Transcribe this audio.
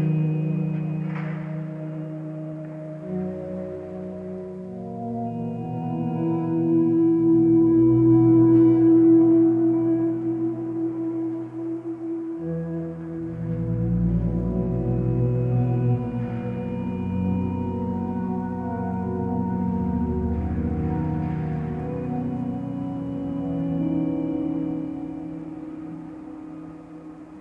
(no speech)